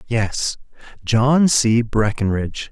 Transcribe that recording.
Yes, John C. Breckinridge.